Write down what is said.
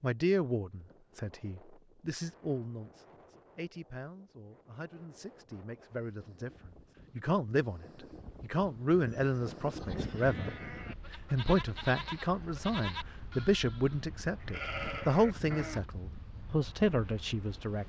"My dear Warden," said he, "this is all nonsense. £80 or 160 makes very little difference. You can't live on it. You can't ruin Eleanor's prospects forever. In point of fact, you can't resign. The bishop wouldn't accept it. The whole thing is settled." "Whose tailor did she was direct?"